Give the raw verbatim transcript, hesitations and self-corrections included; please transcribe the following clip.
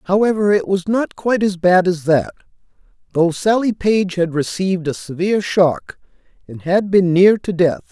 However, it was not quite as bad as that. Though Sally Page had received a severe shock and had been near to death,